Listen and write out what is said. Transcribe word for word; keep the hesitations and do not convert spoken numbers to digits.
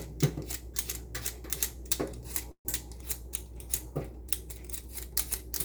(no speech)